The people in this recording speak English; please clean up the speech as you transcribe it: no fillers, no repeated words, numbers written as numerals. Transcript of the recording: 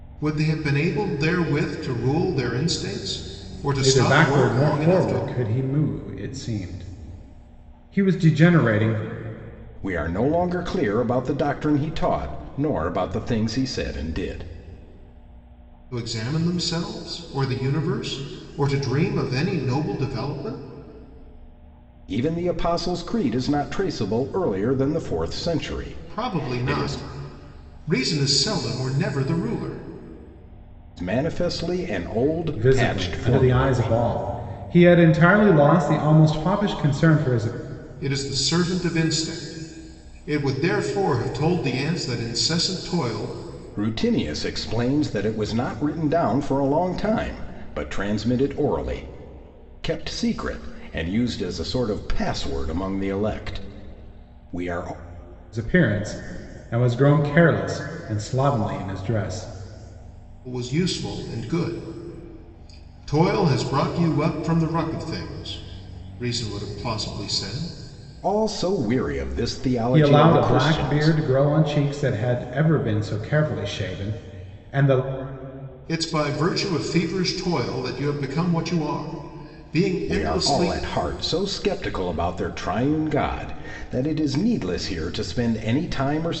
Would they have been able therewith to rule their instincts, or to stop backward nor forward could he move, it seemed. He was degenerating. We are no longer clear about the doctrine he taught, nor about the things he said and did. To examine themselves, or the universe, or to dream of any noble development? Even the Apostles' Creed is not traceable earlier than the 4th century. Probably not. Reason is seldom or never the ruler. Manifestly an old, patched under the eyes of all. He had entirely lost the almost foppish concern for his... It is the servant of instinct. It would therefore have told the ants that incessant toil... Rutinius explains that it was not written down for a long time, but transmitted orally, kept secret, and used as a sort of password among the elect. We are... His appearance, and was grown careless and slovenly in his dress. Was useful and good. Toil has brought you up from the ruck of things, Reason would have plausibly said. All so weary of this theology. He allowed a black beard to grow on cheeks that had ever been so carefully shaven, and It's by virtue of feverish toil that you have become what you are, being endlessly... We are all at heart so skeptical about their triune God that it is needless here to spend any time or